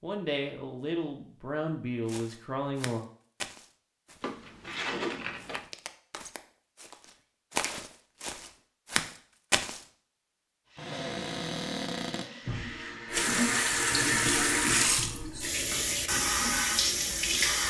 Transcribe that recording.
One day, a little brown beetle was crawling along.